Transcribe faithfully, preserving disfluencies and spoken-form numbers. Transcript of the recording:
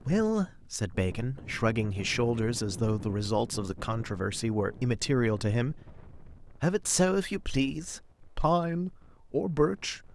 "Well," said Bacon, shrugging his shoulders as though the results of the controversy were immaterial to him, "have it so if you please. Pine, or birch,